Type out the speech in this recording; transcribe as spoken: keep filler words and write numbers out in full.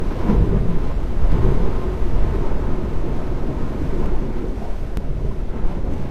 (no speech)